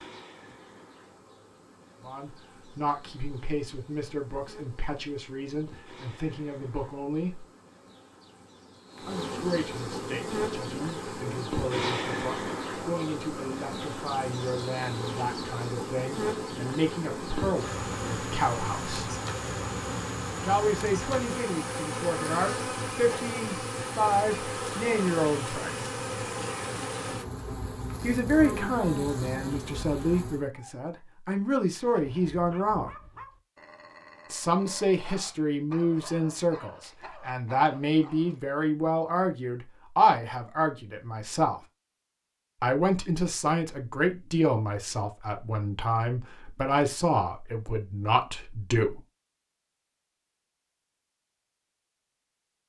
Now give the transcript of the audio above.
Not keeping pace with Mr. Brooks' impetuous reason and thinking of the book only. A great mistake, gentlemen, interposed Mr. Brooks, going into electrifying your land with that kind of thing, and making a pearl of Cow House. Shall we say 20 guineas for this work of art? 15, 5, name your own price. He's a very kind old man, Mr. Sedley, Rebecca said. I'm really sorry he's gone wrong. Some say history moves in circles, and that may be very well argued. I have argued it myself. I went into science a great deal myself at one time, but I saw it would not do.